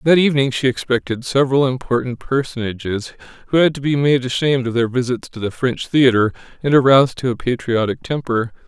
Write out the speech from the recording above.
That evening she expected several important personages who had to be made ashamed of their visits to the French theatre and aroused to a patriotic temper